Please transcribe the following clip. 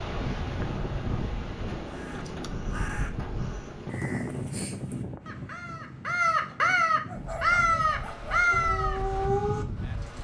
(no speech)